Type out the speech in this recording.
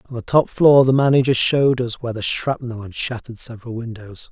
On the top floor, the manager showed us where the shrapnel had shattered several windows.